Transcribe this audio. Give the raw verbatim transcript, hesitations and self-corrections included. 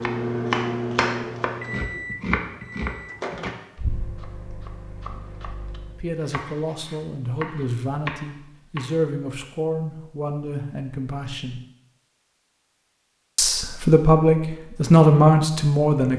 Appeared as a colossal and hopeless vanity, deserving of scorn, wonder, and compassion. For the public, does not amount to more than a